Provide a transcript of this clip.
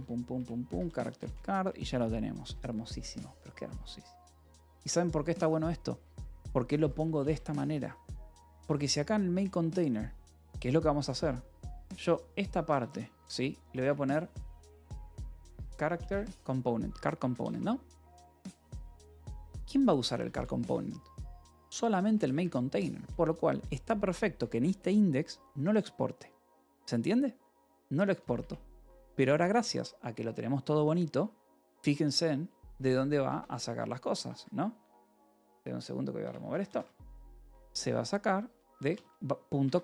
Pum, pum, pum, pum, character card y ya lo tenemos. Hermosísimo, pero qué hermosísimo. ¿Y saben por qué está bueno esto? ¿Por qué lo pongo de esta manera? Porque si acá en el main container, ¿qué es lo que vamos a hacer? Yo esta parte, ¿sí? Le voy a poner character component, card component, ¿no? ¿Quién va a usar el card component? Solamente el main container, por lo cual está perfecto que en este index no lo exporte. ¿Se entiende? No lo exporto. Pero ahora gracias a que lo tenemos todo bonito, fíjense en de dónde va a sacar las cosas, ¿no? Espera un segundo que voy a remover esto. Se va a sacar de